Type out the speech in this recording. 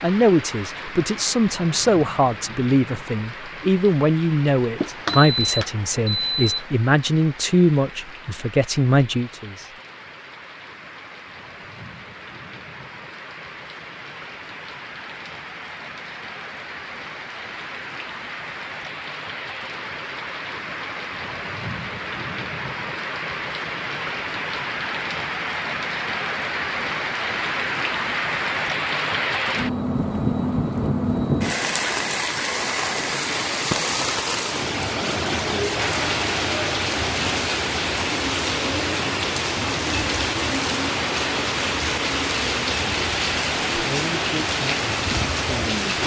I know it is, but it's sometimes so hard to believe a thing, even when you know it. My besetting sin is imagining too much and forgetting my duties.